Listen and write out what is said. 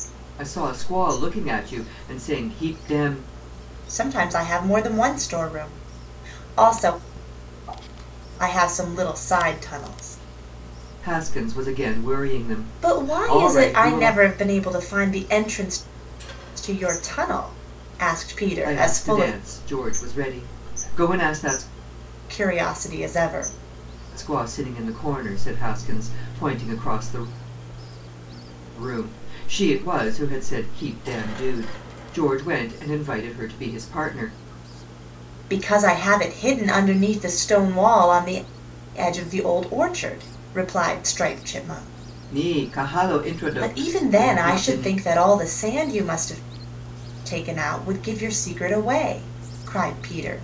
I saw a squaw looking at you and saying, "Heap dem." Sometimes I have more than one storeroom. Also, I have some little side tunnels. Haskins was again worrying them. But why is it I never have been able to find the entrance to your tunnel? Asked Peter, as full of George was ready. Go and ask that curiosity as ever. Squaw sitting in the corner, said Haskins, pointing across the room. She it was who had said, "Keep damn dude." George went and invited her to be his partner. Because I have it hidden underneath the stone wall on the edge of the old orchard, replied Striped Chipmunk. But even then I should think that all the sand you must have taken out would give your secret away, cried Peter.